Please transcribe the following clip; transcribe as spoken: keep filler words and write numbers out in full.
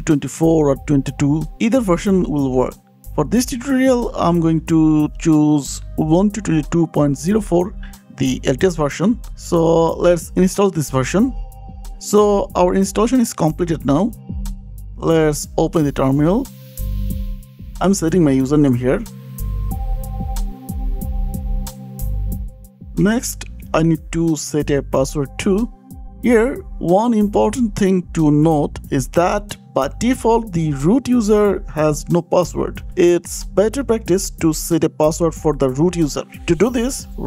twenty-four or twenty-two. Either version will work. For this tutorial, I'm going to choose Ubuntu twenty-two point oh four, the L T S version. So let's install this version. So our installation is completed now. Let's open the terminal. I'm setting my username here. Next, I need to set a password too. Here, one important thing to note is that by default, the root user has no password. It's better practice to set a password for the root user. To do this,